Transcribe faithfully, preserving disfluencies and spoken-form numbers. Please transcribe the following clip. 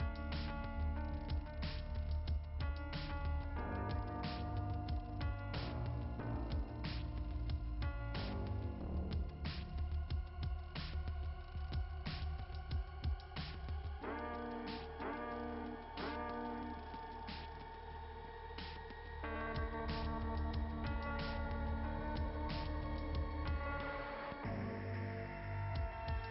(no speech)